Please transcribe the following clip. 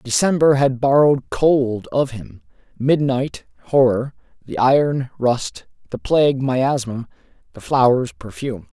December had borrowed cold of him. Midnight, horror, the iron, rust, the plague, miasma, the flowers, perfume.